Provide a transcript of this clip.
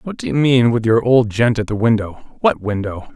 What do you mean with your old gent at the window? What window?